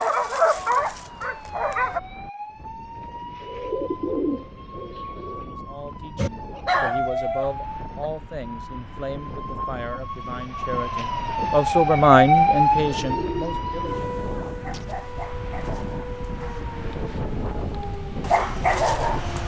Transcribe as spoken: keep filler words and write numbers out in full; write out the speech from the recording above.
All teaching, for he was above all things inflamed with the fire of divine charity, of sober mind and patient, most diligent.